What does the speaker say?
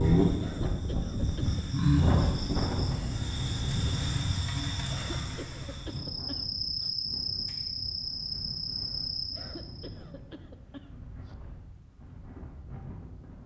(no speech)